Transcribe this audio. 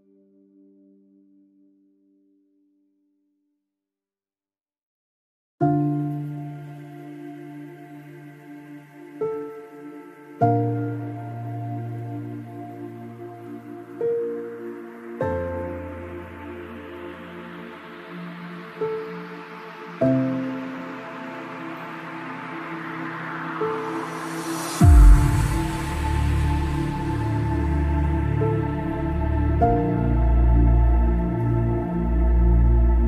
(no speech)